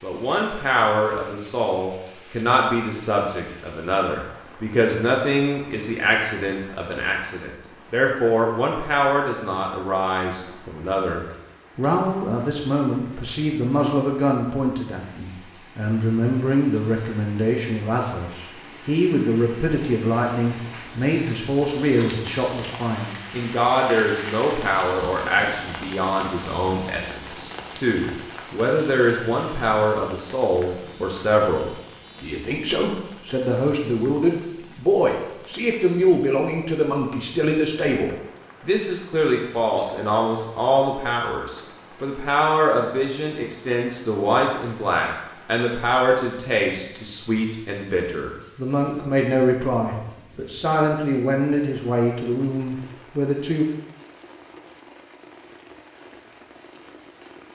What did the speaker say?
But one power of the soul cannot be the subject of another, because nothing is the accident of an accident. Therefore, one power does not arise from another. Raoul, at this moment, perceived the muzzle of a gun pointed at him, and remembering the recommendation of Athos, he, with the rapidity of lightning, made his horse rear as the shot was fired. In God there is no power or action beyond his own essence. 2. Whether there is one power of the soul or several. Do you think so? Said the host, bewildered. Boy, see if the mule belonging to the monkey is still in the stable. This is clearly false in almost all the powers, for the power of vision extends to white and black, and the power to taste to sweet and bitter. The monk made no reply, but silently wended his way to the room where the two